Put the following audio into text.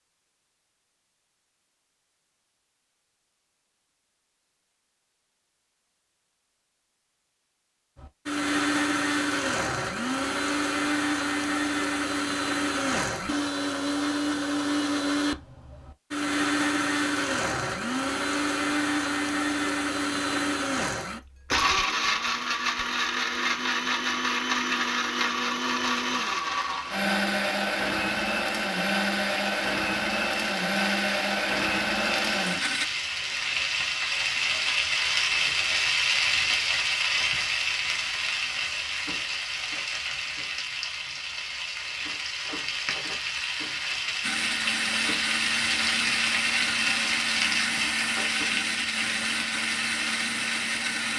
(no speech)